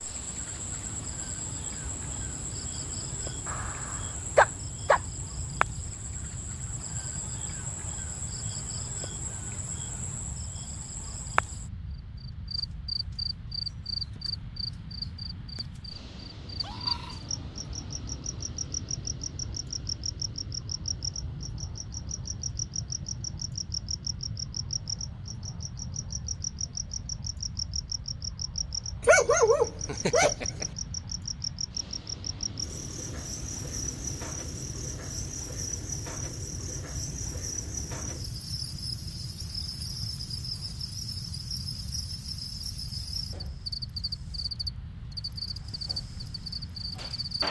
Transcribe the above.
(no speech)